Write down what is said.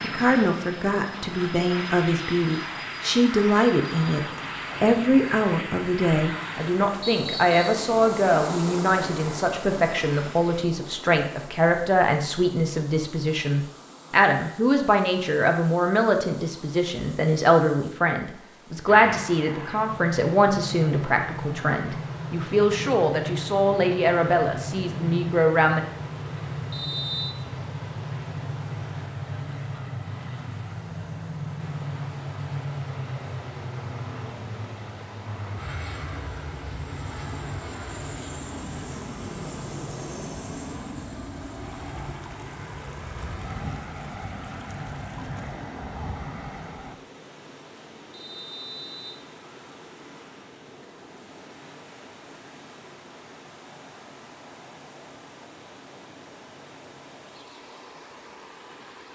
The Cardinal forgot to be vain of his beauty. She delighted in it every hour of the day. I do not think I ever saw a girl who united in such perfection the qualities of strength of character and sweetness of disposition. Adam, who was by nature of a more militant disposition than his elderly friend, was glad to see that the conference at once assumed a practical trend. "You feel sure that you saw Lady Arabella seize the negro round the..."